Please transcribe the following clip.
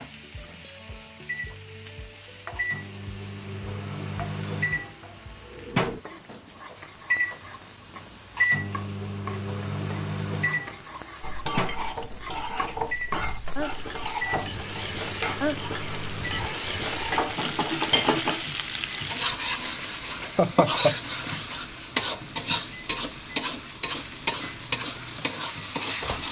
(no speech)